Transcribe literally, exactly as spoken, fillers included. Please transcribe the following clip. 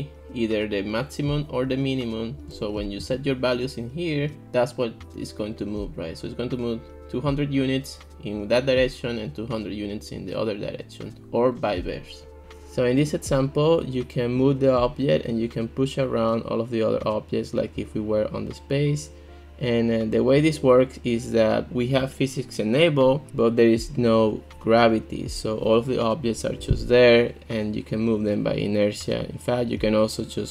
either the maximum or the minimum. So when you set your values in here, that's what is going to move, right? So it's going to move two hundred units in that direction and two hundred units in the other direction, or vice versa. So in this example, you can move the object and you can push around all of the other objects like if we were on the space. And uh, the way this works is that we have physics enabled, but there is no gravity. So all of the objects are just there and you can move them by inertia. In fact, you can also just